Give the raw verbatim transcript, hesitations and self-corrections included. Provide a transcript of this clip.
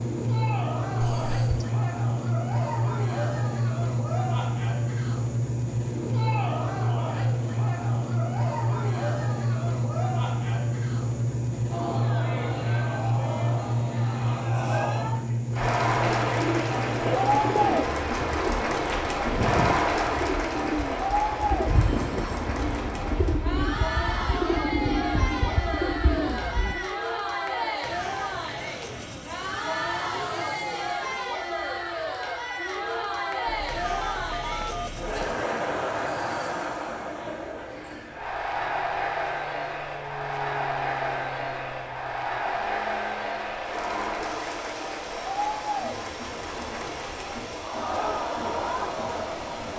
(no speech)